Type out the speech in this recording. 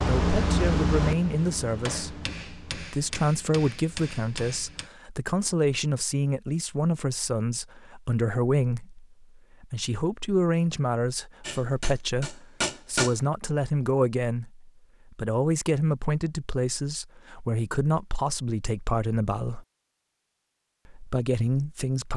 Petya would remain in the service. This transfer would give the Countess the consolation of seeing at least one of her sons under her wing, and she hoped to arrange matters for her Petya so as not to let him go again, but always get him appointed to places where he could not possibly take part in a battle. By getting things